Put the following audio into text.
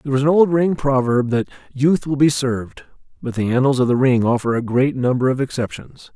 There was an old ring proverb that youth will be served, but the annals of the ring offer a great number of exceptions.